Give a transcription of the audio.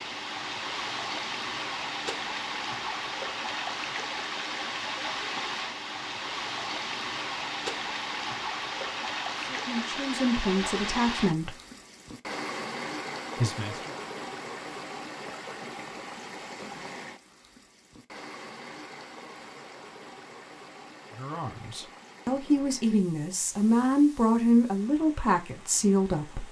Chosen points of attachment. Dismissed. Her arms. While he was eating this, a man brought him a little packet sealed up.